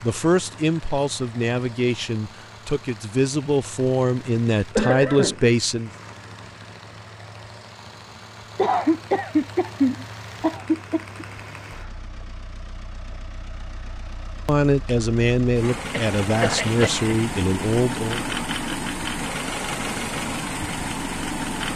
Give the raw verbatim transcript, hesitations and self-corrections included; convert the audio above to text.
The first impulse of navigation took its visible form in that tideless basin. On it as a man may look at a vast nursery in an old old